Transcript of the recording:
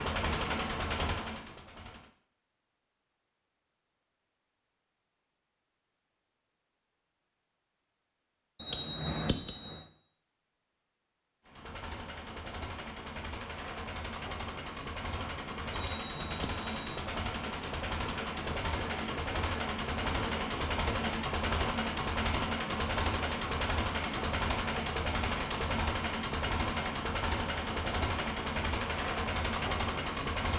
(no speech)